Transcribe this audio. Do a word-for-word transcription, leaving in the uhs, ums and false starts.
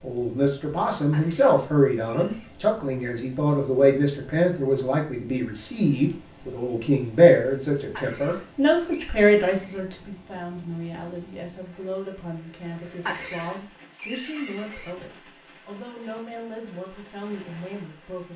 Old Mister Possum himself hurried on, chuckling as he thought of the way Mister Panther was likely to be received with old King Bear in such a temper. No such paradises are to be found in reality as have glowed upon the canvases of Claude, musician nor poet, although no man lived more profoundly enamored both of